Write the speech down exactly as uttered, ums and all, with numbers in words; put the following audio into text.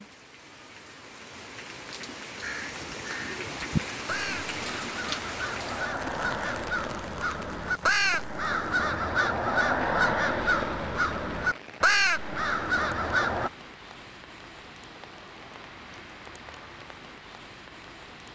(no speech)